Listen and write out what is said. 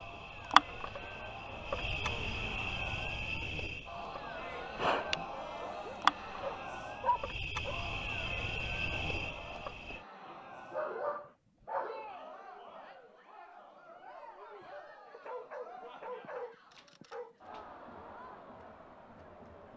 (no speech)